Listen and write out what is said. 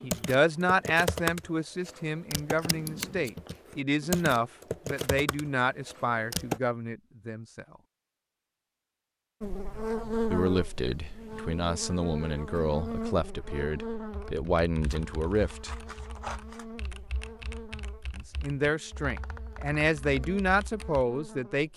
He does not ask them to assist him in governing the state. It is enough that they do not aspire to govern it themselves. We were lifted. Between us and the woman and girl, a cleft appeared. It widened into a rift. In their strength, and as they do not suppose that they